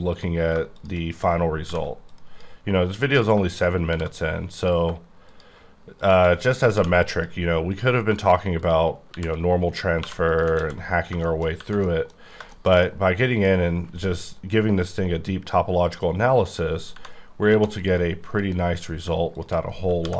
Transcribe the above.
looking at the final result. You know, this video is only 7 minutes in, so just as a metric, you know, we could have been talking about, you know, normal transfer and hacking our way through it, but by getting in and just giving this thing a deep topological analysis, we're able to get a pretty nice result without a whole lot